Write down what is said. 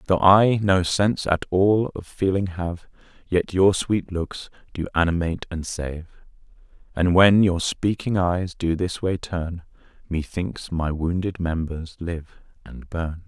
Though I no sense at all of feeling have, yet your sweet looks do animate and save. And when your speaking eyes do this way turn, methinks my wounded members live and burn.